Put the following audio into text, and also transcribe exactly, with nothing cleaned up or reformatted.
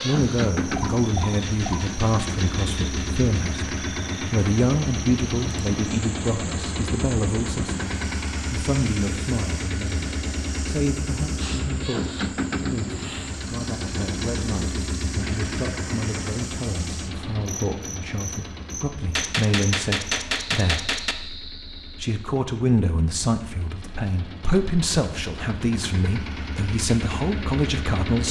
Long ago, a golden-haired beauty had passed from CrossFit to Thornhurst, where the young and beautiful Lady Edith Brockness is the belle of all Sussex. The Sunday look smiled at her, save perhaps even thoughts of beauty, right up to her red night when she was struck from under the very colours of foul hawk and sharply. Abruptly, Nayland said, "There." She had caught a window on the sight field of the pane. Pope himself shall have these from me, though he sent the whole College of Cardinals